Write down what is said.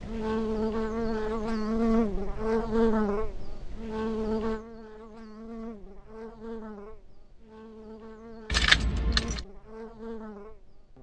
(no speech)